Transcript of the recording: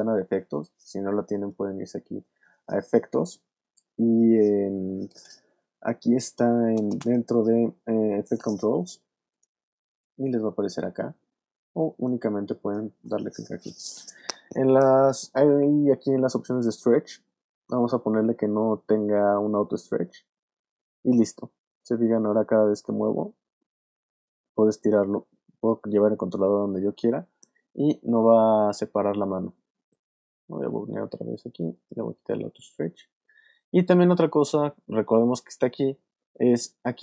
de efectos. Si no lo tienen, pueden irse aquí a efectos. Y aquí está dentro de Effect Controls. Y les va a aparecer acá. O únicamente pueden darle clic aquí. Aquí en las opciones de stretch, vamos a ponerle que no tenga un auto stretch. Y listo. Se fijan, ahora cada vez que muevo, puedo estirarlo. Puedo llevar el controlador donde yo quiera. Y no va a separar la mano. Voy a borrar otra vez aquí. Le voy a quitar el auto stretch. Y también otra cosa, recordemos que está aquí, es aquí